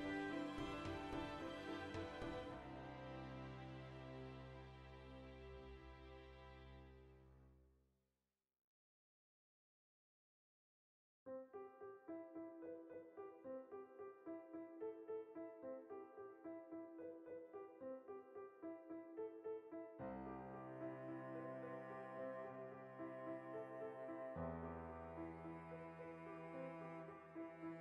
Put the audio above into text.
(no speech)